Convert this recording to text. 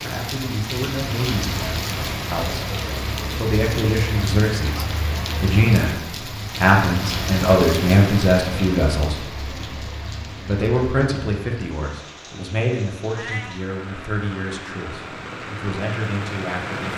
So the expedition of Xerxes, Aegina, Athens, and others may have possessed a few vessels, but they were principally 50 oars. It was made in the 14th year of the 30 years' truce, which was entered into after the